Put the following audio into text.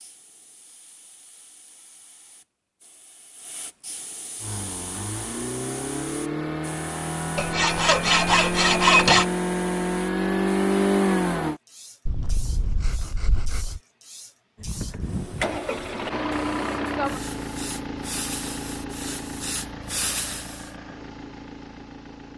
(no speech)